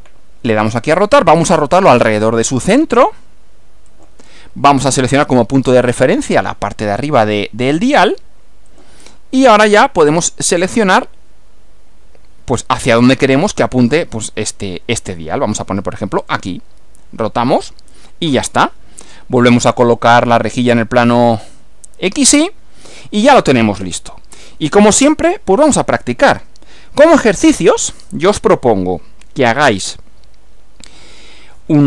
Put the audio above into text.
Le damos aquí a rotar, vamos a rotarlo alrededor de su centro. Vamos a seleccionar como punto de referencia la parte de arriba del dial. Y ahora ya podemos seleccionar pues hacia dónde queremos que apunte pues este dial. Vamos a poner, por ejemplo, aquí. Rotamos y ya está. Volvemos a colocar la rejilla en el plano XY y ya lo tenemos listo. Y como siempre, pues vamos a practicar. Como ejercicios, yo os propongo que hagáis